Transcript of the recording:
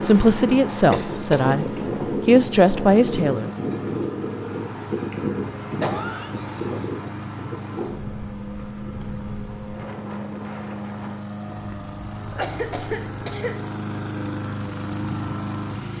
"Simplicity itself," said I. "He is dressed by his tailor."